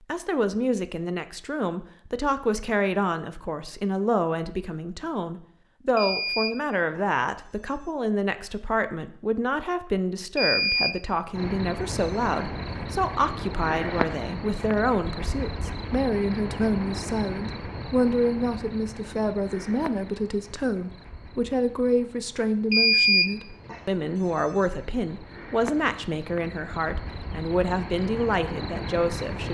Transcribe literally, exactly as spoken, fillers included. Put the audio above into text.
As there was music in the next room, the talk was carried on, of course, in a low and becoming tone, though, for the matter of that, the couple in the next apartment would not have been disturbed had the talking been ever so loud, so occupied were they with their own pursuits. Mary in her turn was silent, wondering not at Mister Fairbrother's manner, but at his tone, which had a grave, restrained emotion in it. Women who are worth a pin was a matchmaker in her heart, and would have been delighted that Joseph should